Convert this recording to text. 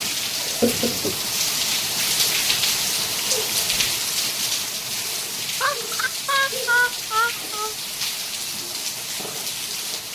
(no speech)